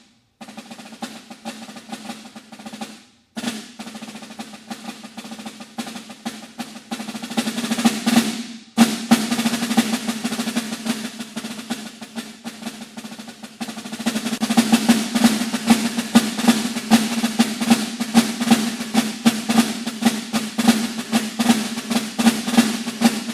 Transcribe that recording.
(no speech)